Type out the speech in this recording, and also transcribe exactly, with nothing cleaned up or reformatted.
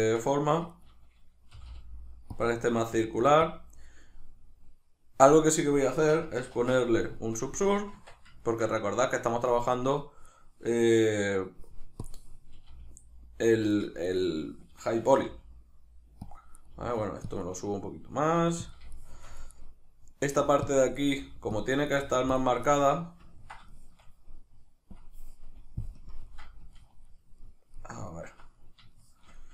forma para este más circular. Algo que sí que voy a hacer es ponerle un subsur, porque recordad que estamos trabajando eh, el, el high poly. Ah, bueno, esto me lo subo un poquito más. Esta parte de aquí, como tiene que estar más marcada, a ver,